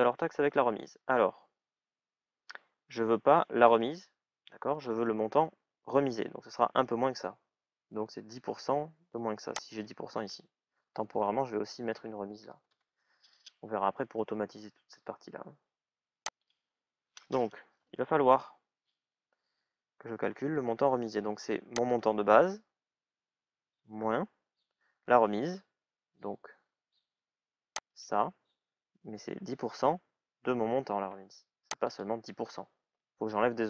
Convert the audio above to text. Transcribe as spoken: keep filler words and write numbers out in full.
hors taxe avec la remise. Alors, je veux pas la remise, d'accord, je veux le montant remisé, donc ce sera un peu moins que ça. Donc c'est dix pour cent de moins que ça, si j'ai dix pour cent ici. Temporairement, je vais aussi mettre une remise là. On verra après pour automatiser toute cette partie-là. Donc, il va falloir que je calcule le montant remisé. Donc c'est mon montant de base, moins la remise, donc ça, mais c'est dix pour cent de mon montant la remise. C'est pas seulement dix pour cent. Il faut que j'enlève des